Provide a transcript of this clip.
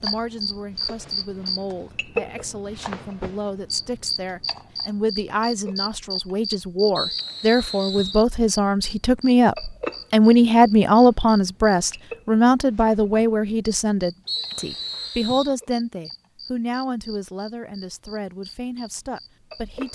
The margins were encrusted with a mold by exhalation from below that sticks there, and with the eyes and nostrils wages war. Therefore, with both his arms he took me up, and when he had me all upon his breast, remounted by the way where he descended, behold us Dente, who now unto his leather and his thread would fain have stuck, but he